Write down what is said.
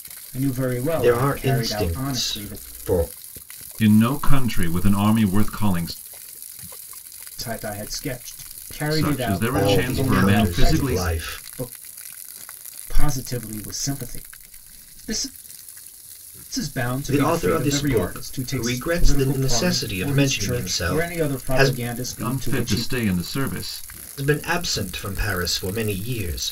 I knew very well there are instincts honestly, for... In no country with an army worth calling type I had sketched, carried it out. Is there a chance for a man physically life? Positively with sympathy. This is bound to be the author of this book, who regrets the necessity of mentioning himself, or any other propagandist unfit to stay in the service, has been absent from Paris for many years.